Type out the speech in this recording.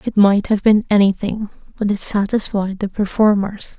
It might have been anything, but it satisfied the performers.